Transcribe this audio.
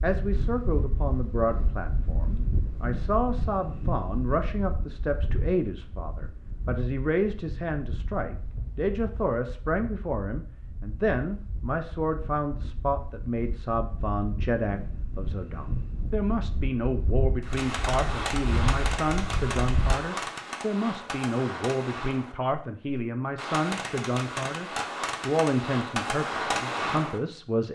As we circled upon the broad platform, I saw Sab Fan rushing up the steps to aid his father, but as he raised his hand to strike, Dejah Thoris sprang before him, and then my sword found the spot that made Sab Fan Jeddak of Zodam. "There must be no war between Tarth and Helium, my son," said John Carter. "There must be no war between Tarth and Helium, my son," said John Carter. To all intents and purposes, the compass was